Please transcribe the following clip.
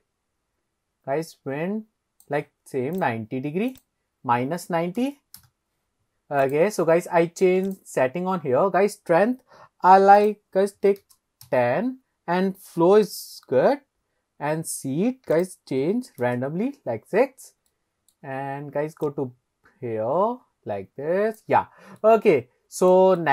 Guys, when like same 90 degree, minus 90. Okay, so guys, I change setting on here. Guys, strength, I like guys take 10 and flow is good. And seat, guys, change randomly like 6. And guys, go to here like this. Yeah. Okay. So